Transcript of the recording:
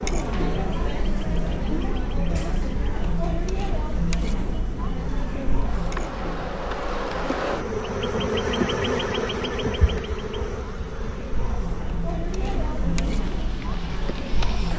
(no speech)